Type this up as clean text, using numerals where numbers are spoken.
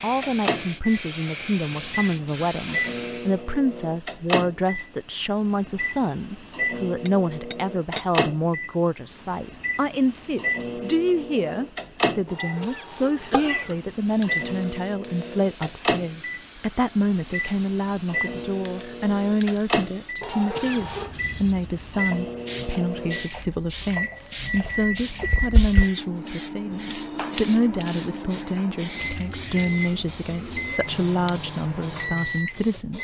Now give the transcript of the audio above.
All the knights and princes in the kingdom were summoned to the wedding, and the Princess wore a dress that shone like the sun, so that no one had ever beheld a more gorgeous sight. "I insist! Do you hear?" said the General, so fiercely that the manager turned tail and fled upstairs. At that moment there came a loud knock at the door, and Ione opened it to Timotheus, the neighbour's son. Penalties of civil offence, and so this was quite an unusual proceeding. But no doubt it was thought dangerous to take stern measures against such a large number of Spartan citizens.